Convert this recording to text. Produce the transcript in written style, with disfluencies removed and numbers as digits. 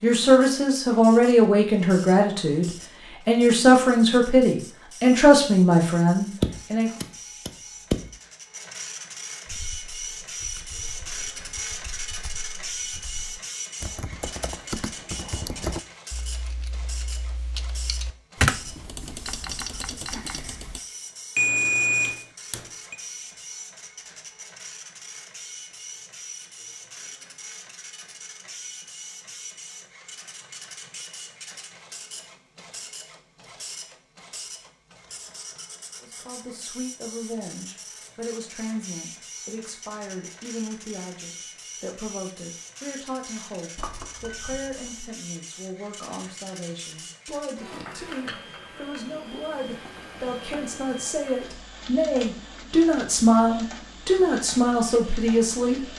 Your services have already awakened her gratitude, and your sufferings her pity. And trust me, my friend, called the Sweet of Revenge, but it was transient. It expired even with the object that provoked it. We are taught to hope that prayer and penitence will work our salvation. Blood, too. There was no blood. Thou canst not say it. Nay, do not smile. Do not smile so piteously.